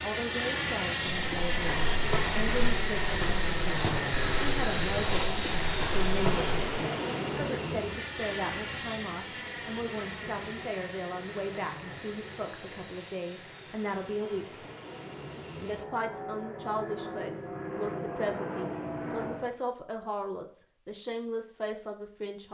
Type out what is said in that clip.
Although very quiet in his way of life, Edwin was quick for conversation. He had a larger income than many of his set. Herbert said he could spare that much time off, and we're going to stop in Fayersville on the way back and see his folks a couple of days, and that'll be a week. That quite unchildish face was depravity, was the face of a harlot, the shameless face of a French